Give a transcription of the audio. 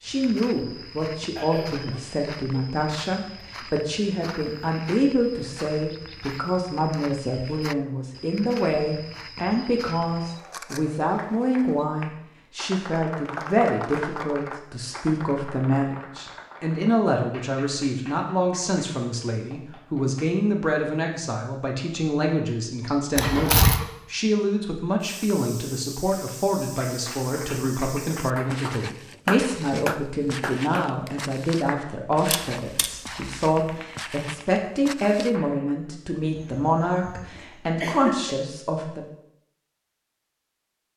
She knew what she ought to have said to Natasha, but she had been unable to say because Mademoiselle Bourienne was in the way and because, without knowing why, she felt it very difficult to speak of the marriage. And in a letter which I received not long since from this lady, who was gaining the bread of an exile by teaching languages in Constantinople, she alludes with much feeling to the support afforded by Miss Fuller to the Republican party in Italy. Miss my opportunity now, as I did after Austerlitz, she thought, expecting every moment to meet the monarch and conscious of the